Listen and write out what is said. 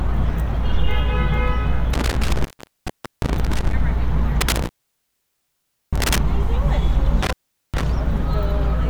(no speech)